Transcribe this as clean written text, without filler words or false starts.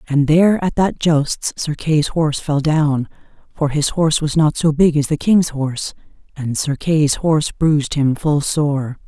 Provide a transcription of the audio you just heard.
And there at that jousts Sir Kay's horse fell down, for his horse was not so big as the king's horse, and Sir Kay's horse bruised him full sore.